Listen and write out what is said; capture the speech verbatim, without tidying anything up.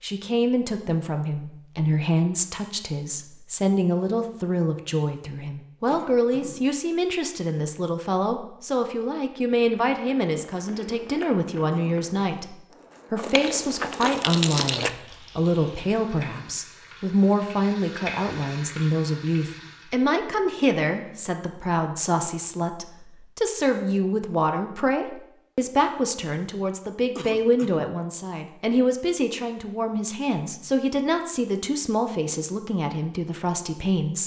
She came and took them from him, and her hands touched his, sending a little thrill of joy through him. Well, girlies, you seem interested in this little fellow, so if you like, you may invite him and his cousin to take dinner with you on New Year's night. Her face was quite unlike, a little pale perhaps, with more finely cut outlines than those of youth. Am I come hither, said the proud, saucy slut, to serve you with water, pray? His back was turned towards the big bay window at one side, and he was busy trying to warm his hands, so he did not see the two small faces looking at him through the frosty panes.